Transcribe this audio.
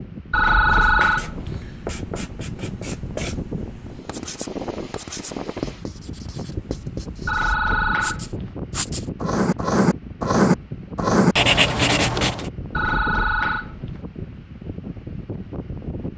(no speech)